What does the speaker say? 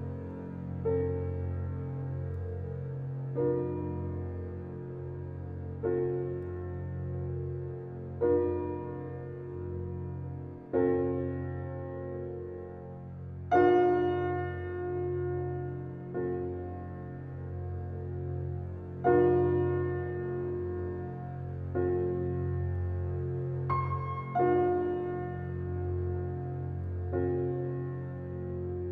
(no speech)